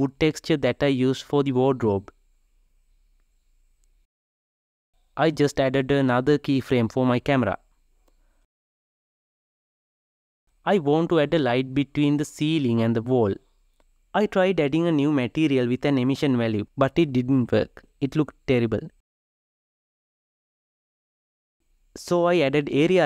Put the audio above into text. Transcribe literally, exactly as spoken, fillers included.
wood texture that I used for the wardrobe. I just added another keyframe for my camera. I want to add a light between the ceiling and the wall. I tried adding a new material with an emission value, but it didn't work. It looked terrible. So I added area